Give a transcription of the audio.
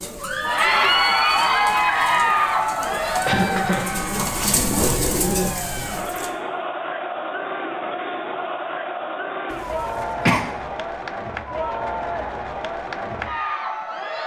(no speech)